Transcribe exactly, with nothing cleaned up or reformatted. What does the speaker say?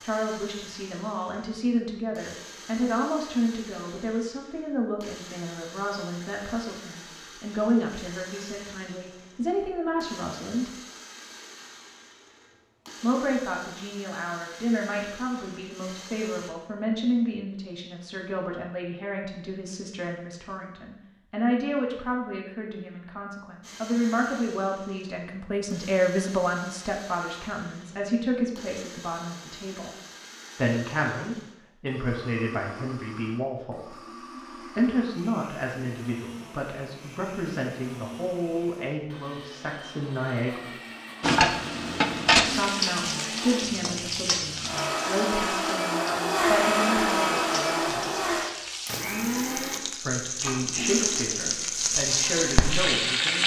Charles wished to see them all, and to see them together, and had almost turned to go, but there was something in the look and manner of Rosalind that puzzled him, and going up to her, he said kindly, "Is anything the matter, Rosalind?" Mowbray thought the genial hour of dinner might probably be the most favourable for mentioning the invitation of Sir Gilbert and Lady Harrington to his sister and Miss Torrington, an idea which probably occurred to him in consequence of the remarkably well-pleased and complacent air visible on his stepfather's countenance as he took his place at the bottom of the table. Then Cameron, impersonated by Henry B. Walpole, enters not as an individual, but as representing the whole Anglo-Saxon Niagara. Soft Mountain stood to him at the foot of him, low past the mountain, Frank Shakespeare and Sheridan Knowles